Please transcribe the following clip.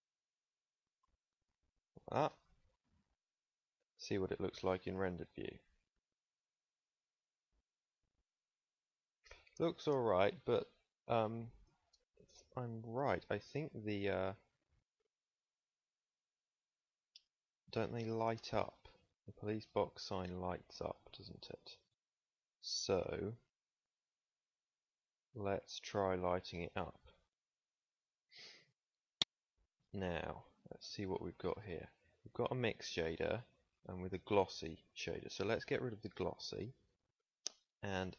Like that. See what it looks like in rendered view. Looks alright, but if I'm right, I think the don't they light up? The police box sign lights up, doesn't it? So let's try lighting it up. Now let's see what we've got here. We've got a mix shader and with a glossy shader. So let's get rid of the glossy, and